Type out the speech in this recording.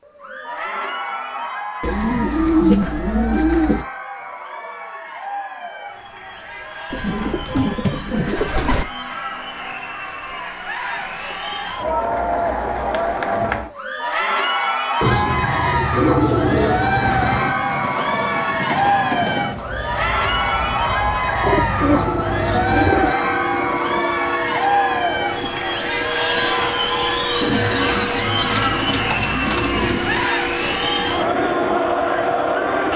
(no speech)